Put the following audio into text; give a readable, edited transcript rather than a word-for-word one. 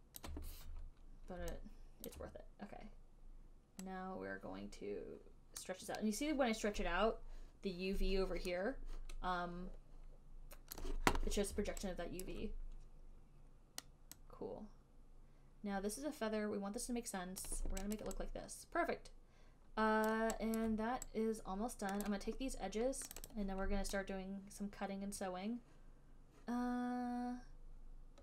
But it's worth it. Okay. Now we're going to stretch this out. And you see when I stretch it out, the UV over here, it shows the projection of that UV. Cool. Now this is a feather. We want this to make sense. We're going to make it look like this. Perfect. And that is almost done. I'm going to take these edges and then we're going to start doing some cutting and sewing.